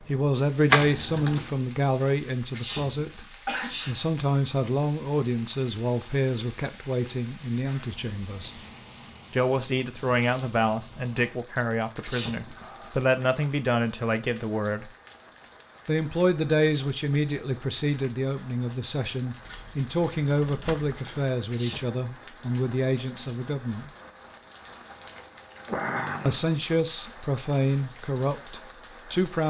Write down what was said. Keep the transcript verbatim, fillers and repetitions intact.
He was every day summoned from the gallery into the closet, and sometimes had long audiences while peers were kept waiting in the antechambers. Joe will see to throwing out the ballast, and Dick will carry off the prisoner, but let nothing be done until I give the word. They employed the days which immediately preceded the opening of the session in talking over public affairs with each other and with the agents of the government. Licentious, profane, corrupt, too proud